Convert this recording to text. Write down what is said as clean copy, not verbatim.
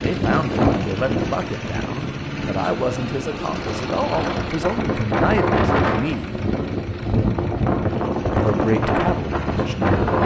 They found one and they let the bucket down, but I wasn't his accomplice at all, 'twas only connivance of me." "Your great cattle ranch, no doubt?"